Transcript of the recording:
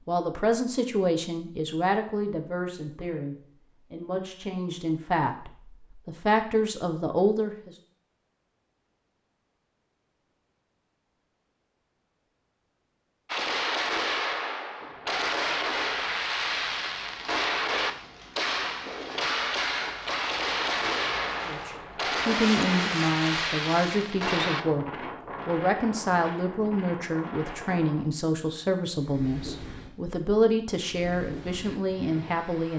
While the present situation is radically diverse in theory and much changed in fact, the factors of the older keeping in mind the larger features of work, will reconcile liberal nurture with training in social serviceableness, with ability to share efficiently and happily